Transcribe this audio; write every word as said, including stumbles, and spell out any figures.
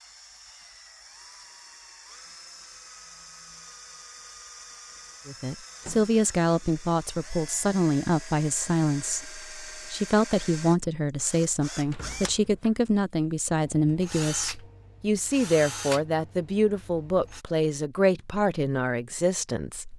With it, Sylvia's galloping thoughts were pulled suddenly up by his silence. She felt that he wanted her to say something, but she could think of nothing besides an ambiguous, "You see, therefore, that the beautiful book plays a great part in our existence.